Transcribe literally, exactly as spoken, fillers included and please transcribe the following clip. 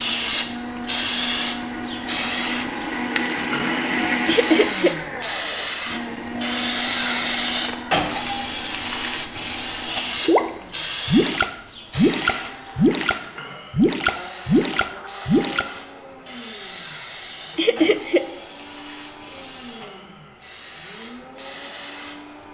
(no speech)